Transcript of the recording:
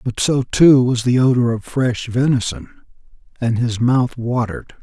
but so too was the odor of fresh venison, and his mouth watered.